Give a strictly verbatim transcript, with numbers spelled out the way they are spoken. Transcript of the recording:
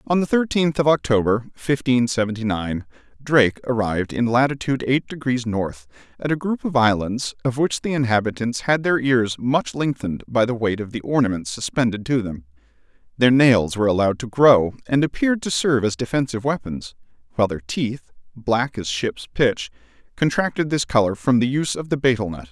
On the thirteenth of October, fifteen seventy-nine, Drake arrived in latitude eight degrees north at a group of islands of which the inhabitants had their ears much lengthened by the weight of the ornaments suspended to them. Their nails were allowed to grow and appeared to serve as defensive weapons, while their teeth, black as ship's pitch, contracted this color from the use of the betel nut.